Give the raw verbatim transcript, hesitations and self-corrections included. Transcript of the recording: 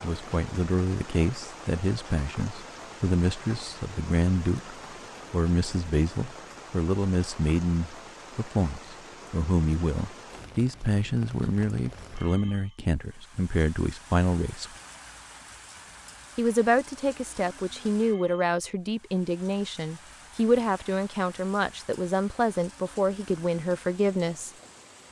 It was quite literally the case that his passions for the mistress of the Grand Duke, or Missus Basil, or little Miss Maiden of Florence, or whom you will, these passions were merely preliminary canters compared to his final race. He was about to take a step which he knew would arouse her deep indignation. He would have to encounter much that was unpleasant before he could win her forgiveness.